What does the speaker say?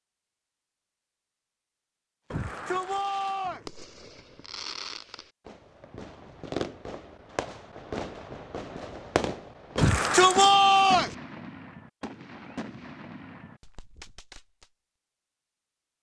2 more!